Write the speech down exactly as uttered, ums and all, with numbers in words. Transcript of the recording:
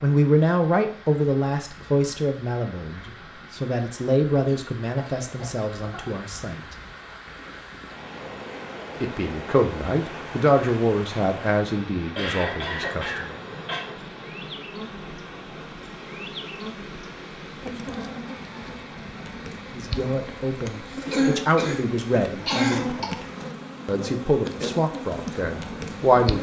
When we were now right over the last cloister of Malebolge, so that its lay brothers could manifest themselves unto our sight. It being a cold night, the Dodger wore his hat as, indeed, was often his custom. His gullet open, which outwardly was red and almost upon the as he pulled up the swamp frog, and, winding